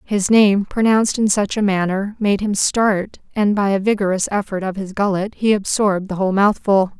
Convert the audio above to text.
His name, pronounced in such a manner, made him start, and by a vigorous effort of his gullet he absorbed the whole mouthful.